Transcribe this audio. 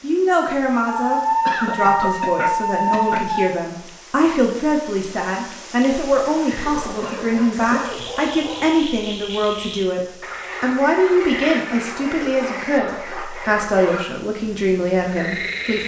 You know, Karamazov, he dropped his voice so that no one could hear them. I feel dreadfully sad, and if it were only possible to bring him back, I'd give anything in the world to do it. And why didn't you begin as stupidly as you could? Asked Alyosha, looking dreamily at him. Please